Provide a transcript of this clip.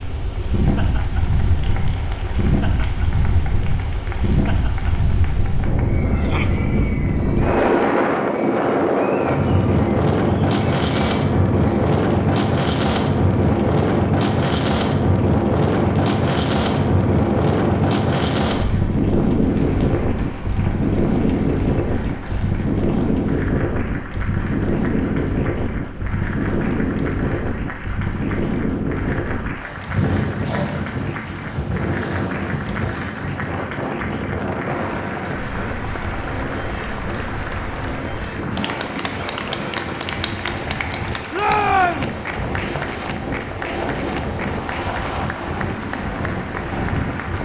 (no speech)